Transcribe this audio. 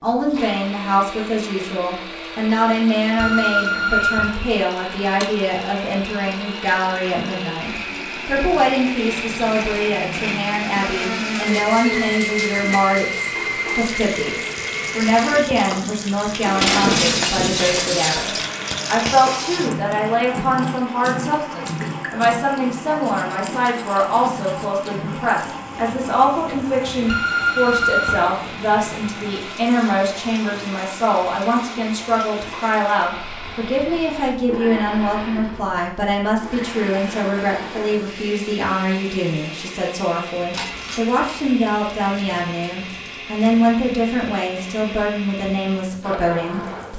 All in vain, the house was as usual, and not a man or maid but turned pale at the idea of entering the gallery at midnight. The purple wedding feast was celebrated at Treherne Abbey, and no unpenied visitor marred its festivities, for never again was Northgowon haunted by the ghost of Abbot. I felt, too, that I lay upon some hard substance, and by something similar my sides were also closely compressed. As this awful conviction forced itself thus into the innermost chambers of my soul, I once again struggled to cry aloud. Forgive me if I give you an unwelcome reply, but I must be true, and so regretfully refuse the honour you do me, she said sorrowfully. They watched him gallop down the avenue, and then went their different ways, still burdened with a nameless foreboding.